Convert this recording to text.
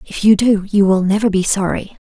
If you do, you will never be sorry.